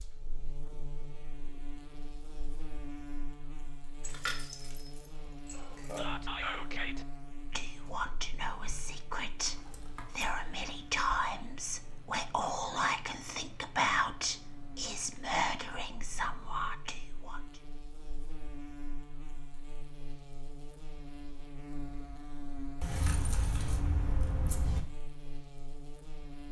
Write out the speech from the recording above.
Do you want to know a secret? There are many times where all I can think about is murdering someone. Do you want to?